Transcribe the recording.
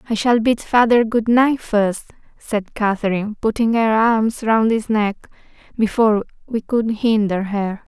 "I shall bid father good night first," said Catherine, putting her arms round his neck before we could hinder her.